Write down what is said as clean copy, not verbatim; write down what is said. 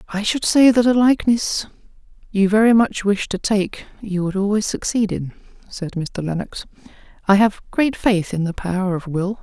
I should say that a likeness you very much wish to take, you would always succeed in, said Mr. Lennox. I have great faith in the power of will,